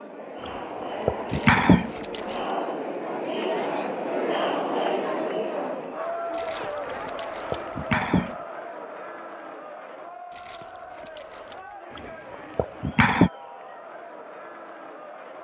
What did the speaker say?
(no speech)